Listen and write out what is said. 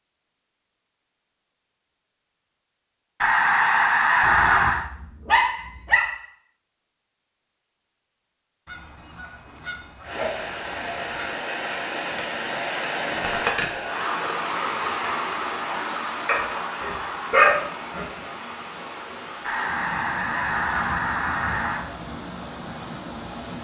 (no speech)